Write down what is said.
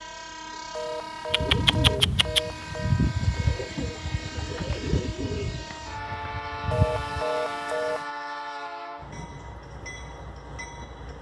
(no speech)